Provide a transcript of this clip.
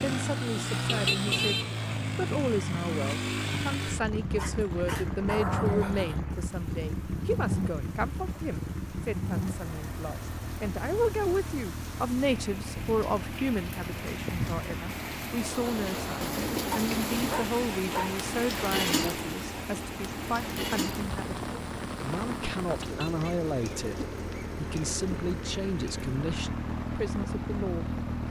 then suddenly subsiding, he said, "But all is now well. Aunt Sunny gives her word that the maid shall remain for some day." "You must go and comfort him," said Aunt Sunny at last, "and I will go with you." Of natives, or of human habitations, however, we saw no signs, and indeed the whole region was so dry and waterless as to be quite uninhabitable. Man cannot annihilate it. He can simply change its condition. Presence of the Lord.